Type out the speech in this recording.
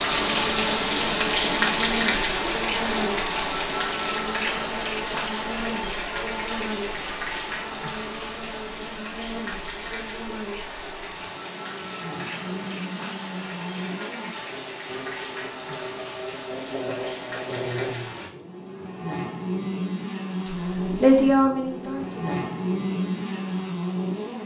Le diamine immagino.